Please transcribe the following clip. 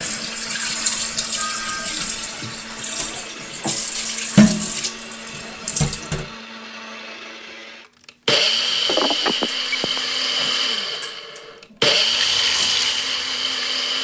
(no speech)